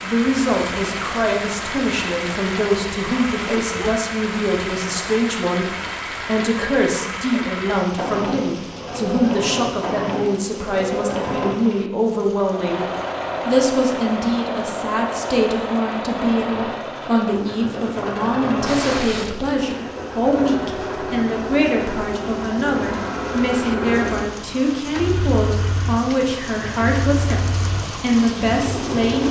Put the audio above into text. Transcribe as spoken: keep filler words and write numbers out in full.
The result was a cry of astonishment from those to whom the face thus revealed was a strange one, and a curse deep and loud from him to whom the shock of that moment's surprise must have been really overwhelming. This was indeed a sad state of mind to be in, on the eve of a long-anticipated pleasure, whole week, and the greater part of another, missing thereby two canny pulls on which her heart was set, and the best laying